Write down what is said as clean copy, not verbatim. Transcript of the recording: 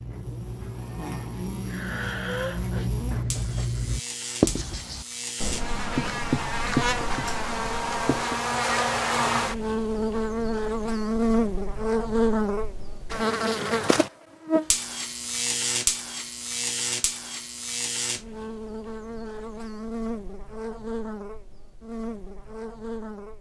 (no speech)